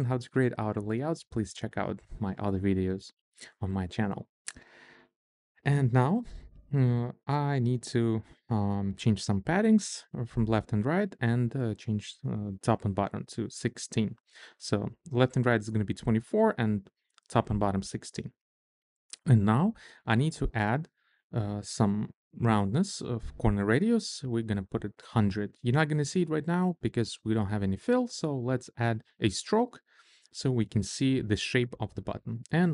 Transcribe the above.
how to create auto layouts, please check out my other videos on my channel. And now I need to change some paddings from left and right, and change top and bottom to 16. So left and right is going to be 24 and top and bottom 16. And now I need to add some roundness of corner radius. We're going to put it 100. You're not going to see it right now because we don't have any fill. So let's add a stroke so we can see the shape of the button. And